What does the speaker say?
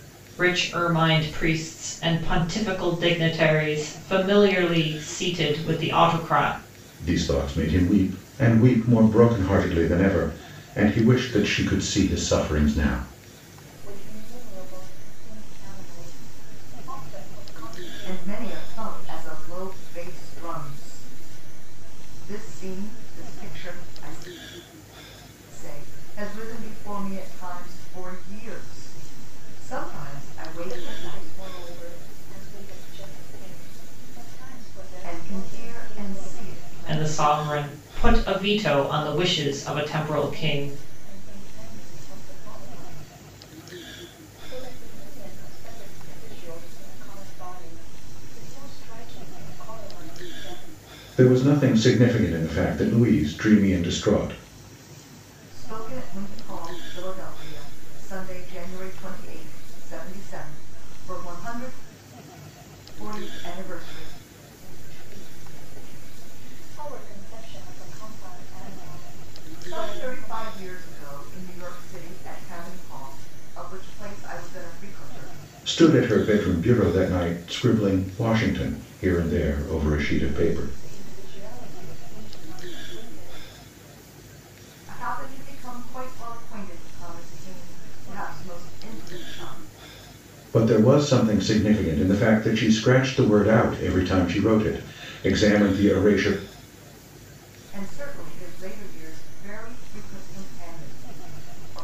Rich ermined priests and pontifical dignitaries familiarly seated with the autocrat. These thoughts made him weep, and weep more broken-heartedly than ever, and he wished that she could see his sufferings now. And many are felt as of low bass drums. This scene, this picture, I say, has risen before me at times for years. Sometimes I wake at night and can hear and see it. And the sovereign put a veto on the wishes of a temporal king. There was nothing significant in the fact that Louise, dreamy and distraught, spoken at Winton Hall, Philadelphia, Sunday, January 28, 77, for 140th anniversary. Our conception of the compound animal. Some 35 years ago in New York City at Tammany Hall, of which place I was then a frequenter, stood at her bedroom bureau that night, scribbling Washington here and there over a sheet of paper. But there was something significant in the fact that she scratched the word out every time she wrote it, examined the erasure, and certainly his later years very frequently handed.